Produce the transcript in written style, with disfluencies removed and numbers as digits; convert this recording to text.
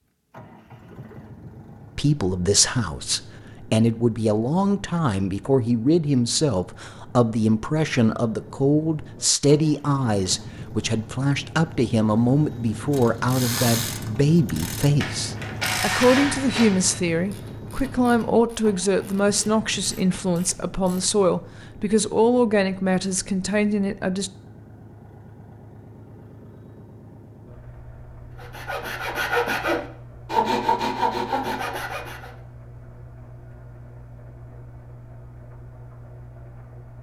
people of this house, and it would be a long time before he rid himself of the impression of the cold, steady eyes which had flashed up to him a moment before out of that baby face. According to the humus theory, quicklime ought to exert the most noxious influence upon the soil, because all organic matters contained in it are